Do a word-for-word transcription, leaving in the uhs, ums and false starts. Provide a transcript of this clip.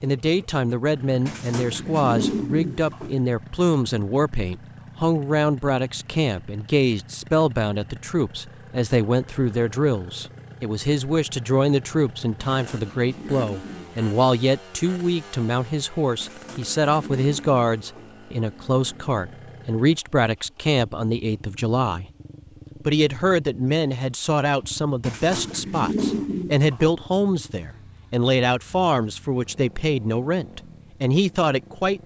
In the day time the red men and their squaws, rigged up in their plumes and war paint, hung round Brad dock's camp and gazed spell bound at the troops as they went through their drills. It was his wish to join the troops in time for the great blow, and while yet too weak to mount his horse, he set off with his guards in a close cart, and reached Brad dock's camp on the eighth of Ju ly. But he had heard that men had sought out some of the best spots, and had built homes there, and laid out farms for which they paid no rent, and he thought it quite